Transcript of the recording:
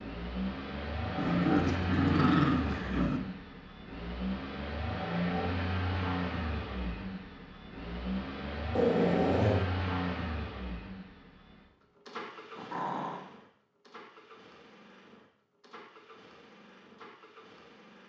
(no speech)